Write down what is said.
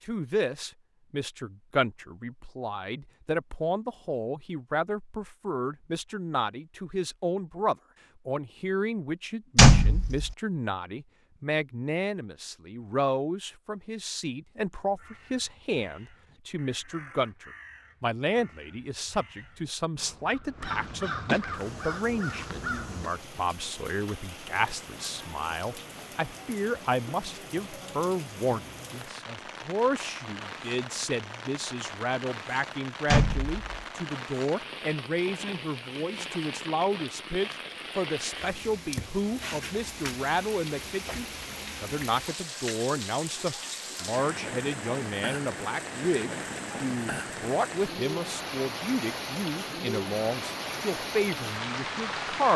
To this, Mr. Gunter replied that upon the whole he rather preferred Mr. Noddy to his own brother. On hearing which admission, Mr. Noddy magnanimously rose from his seat and proffered his hand to Mr. Gunter. "My landlady is subject to some slight attacks of mental derangement," remarked Bob Sawyer with a ghastly smile. "I fear I must give her warning." "Yes, of course you did," said Mrs. Rattle, backing gradually to the door and raising her voice to its loudest pitch for the special behoof of Mr. Rattle in the kitchen. Another knock at the door announced a large-headed young man in a black wig, who brought with him a scorbutic youth in a long, still favoring me with his card.